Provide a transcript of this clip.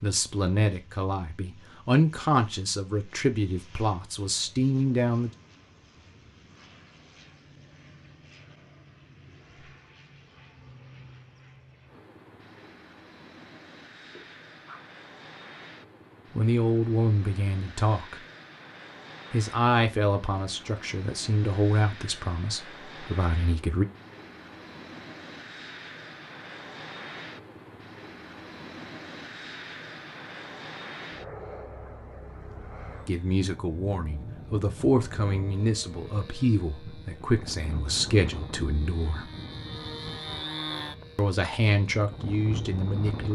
The splenetic Calliope, unconscious of retributive plots, was steaming down the when the old woman began to talk. His eye fell upon a structure that seemed to hold out this promise, providing he could read. Give musical warning of the forthcoming municipal upheaval that Quicksand was scheduled to endure. There was a hand truck used in the manipulation